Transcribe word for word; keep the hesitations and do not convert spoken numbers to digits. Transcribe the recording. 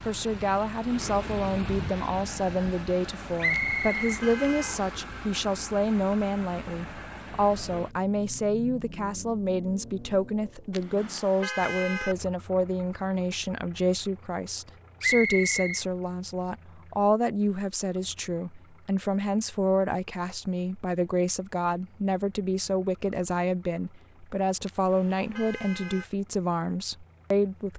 for Sir Galahad himself alone beat them all seven the day to fore. But his living is such he shall slay no man lightly. Also I may say you the Castle of Maidens betokeneth the good souls that were in prison afore the incarnation of Jesu Christ. Certes, said Sir Launcelot, all that you have said is true, and from henceforward I cast me, by the grace of God, never to be so wicked as I have been, but as to follow knighthood and to do feats of arms. With